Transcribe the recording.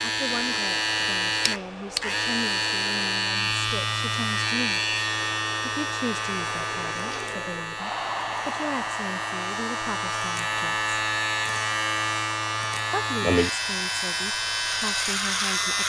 After one glance at the vanished man who stood tremulously leaning on his stick, she turned to me. "If you choose to use that title," said the lady, "but Your Excellency, we will talk of some objects." "Lovely," exclaimed Sylvie, clasping her hands in